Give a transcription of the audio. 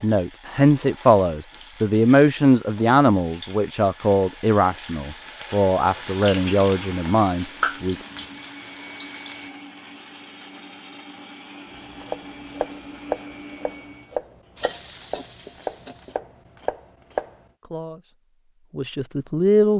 Note, hence it follows that the emotions of the animals, which are called irrational, or after learning the origin of mind, Claus was just a little